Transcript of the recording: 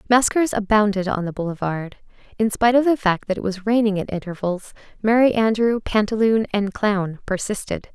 Maskers abounded on the boulevard. In spite of the fact that it was raining at intervals, Merry Andrew, Pantaloon, and Clown persisted.